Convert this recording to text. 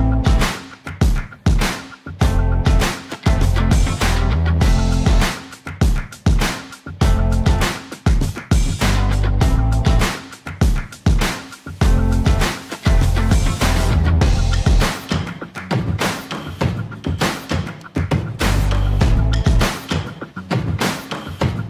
(no speech)